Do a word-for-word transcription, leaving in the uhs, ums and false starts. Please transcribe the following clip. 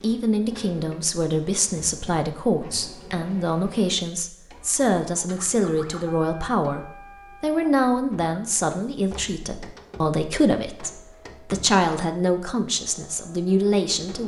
even in the kingdoms where their business supplied the courts and, on occasions, served as an auxiliary to the royal power, they were now and then suddenly ill-treated. All they could of it, the child had no consciousness of the mutilation to